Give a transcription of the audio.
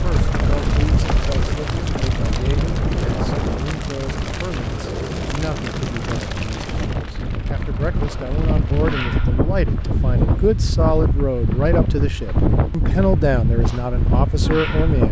First, adult leaves start slipping bit by bit, as the room fills with ferments. Nothing could be better than these potatoes. After breakfast I went on board and was delighted to find a good solid road right up to the ship. From Pennell down there is not an officer or man